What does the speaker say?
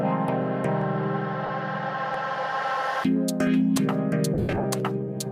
(no speech)